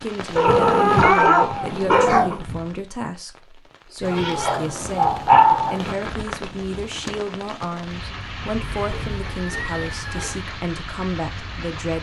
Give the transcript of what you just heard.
opportunity that you have truly performed your task. So Eurystheus said, and Heracles, with neither shield nor arms, went forth from the king's palace to seek and to combat the dread